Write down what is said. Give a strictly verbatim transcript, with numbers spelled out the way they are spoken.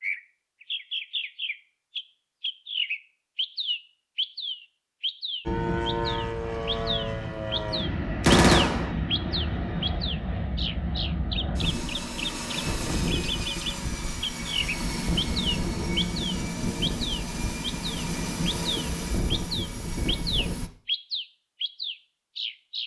(no speech)